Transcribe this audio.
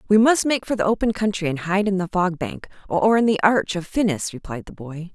"We must make for the open country and hide in the fog bank, or in the arch of Phinis," replied the boy.